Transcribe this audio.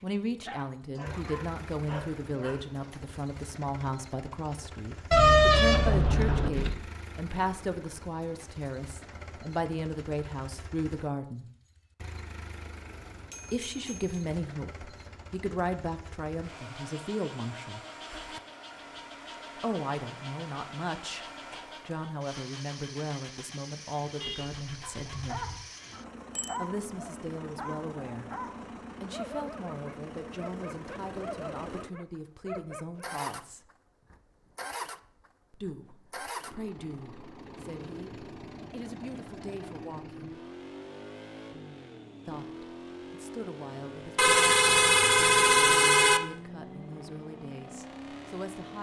When he reached Allington, he did not go in through the village and up to the front of the small house by the cross street, but turned by the church gate and passed over the squire's terrace and by the end of the great house through the garden. If she should give him any hope, he could ride back triumphant as a field marshal. Oh, I don't know, not much. John, however, remembered well at this moment all that the gardener had said to him. Of this Mrs. Dale was well aware, and she felt, moreover, that John was entitled to an opportunity of pleading his own cause. "Do, pray do," said he. "It is a beautiful day for walking." Thought, and stood a while with his he had cut in those early days, so as to hide